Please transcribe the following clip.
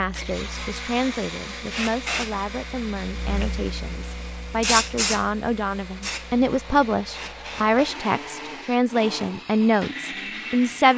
Masters was translated with most elaborate and learned annotations by Dr. John O'Donovan, and it was published, Irish text, translation, and notes, in